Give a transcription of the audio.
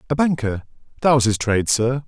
A banker. That was his trade, sir.